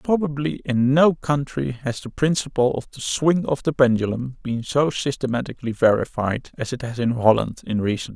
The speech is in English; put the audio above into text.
Probably in no country has the principle of the swing of the pendulum been so systematically verified as it has in Holland in recent